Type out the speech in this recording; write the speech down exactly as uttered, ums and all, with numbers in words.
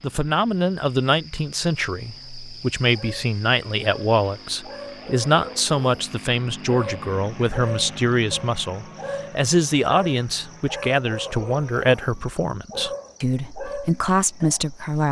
The phenomenon of the nineteenth century, which may be seen nightly at Wallack's, is not so much the famous Georgia girl with her mysterious muscle, as is the audience which gathers to wonder at her performance. And cost Mister Carlyle